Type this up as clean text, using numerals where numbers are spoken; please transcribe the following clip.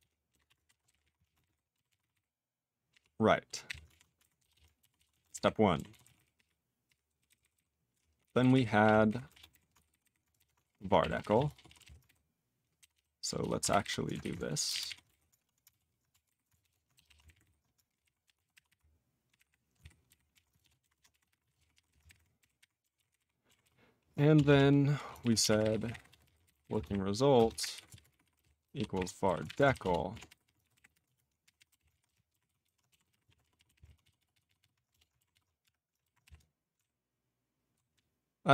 Right. Step 1. Then we had var_decl. So let's actually do this. And then we said working result equals var_decl.